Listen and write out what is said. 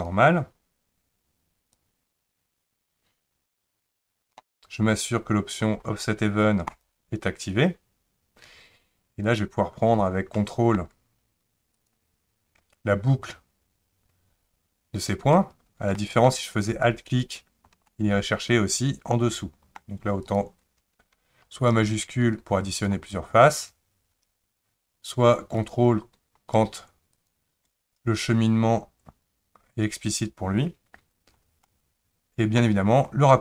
normal. Je m'assure que l'option Offset Even est activée. Et là, je vais pouvoir prendre avec CTRL la boucle de ces points. À la différence, si je faisais Alt-clic, il irait chercher aussi en dessous. Donc là, autant soit majuscule pour additionner plusieurs faces, soit CTRL quand le cheminement est explicite pour lui. Et bien évidemment, le rapport.